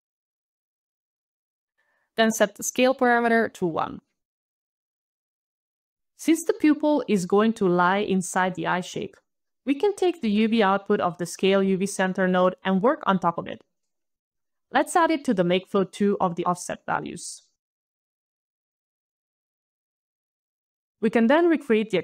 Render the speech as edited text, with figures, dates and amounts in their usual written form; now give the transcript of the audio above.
Then set the scale parameter to 1. Since the pupil is going to lie inside the eye shape, we can take the UV output of the Scale UV Center node and work on top of it. Let's add it to the Makeflow 2 of the offset values. We can then recreate the